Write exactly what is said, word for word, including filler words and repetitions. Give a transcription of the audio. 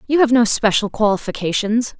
You have no special qualifications.